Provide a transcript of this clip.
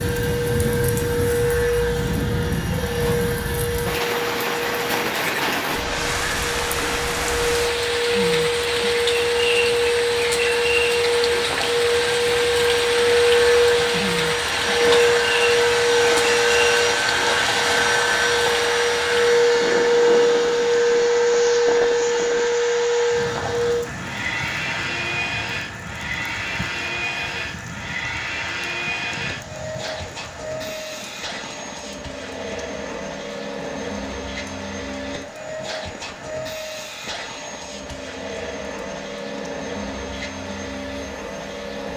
(no speech)